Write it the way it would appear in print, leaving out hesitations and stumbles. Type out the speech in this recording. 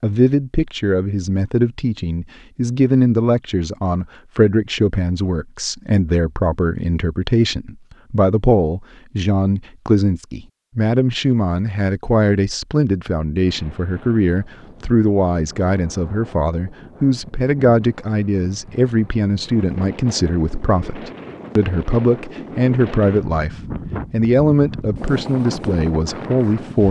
A vivid picture of his method of teaching is given in the lectures on Frédéric Chopin's works and their proper interpretation by the Pole Jan Kleczynski. Madame Schumann had acquired a splendid foundation for her career through the wise guidance of her father, whose pedagogic ideas every piano student might consider with profit. Her public and her private life, and the element of personal display was wholly foreign